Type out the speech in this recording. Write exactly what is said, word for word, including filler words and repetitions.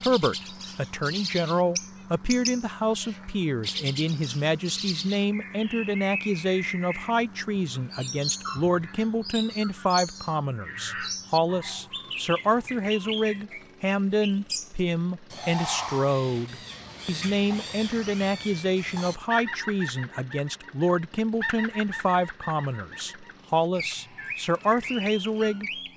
Herbert, Attorney General, appeared in the House of Peers and in his Majesty's name entered an accusation of high treason against Lord Kimbolton and five commoners, Hollis, Sir Arthur Hazelrig, Hampden, Pym, and Strode. His name entered an accusation of high treason against Lord Kimbolton and five commoners, Hollis, Sir Arthur Hazelrig,